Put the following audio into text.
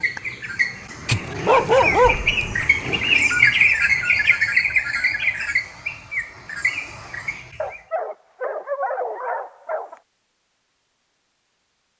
(no speech)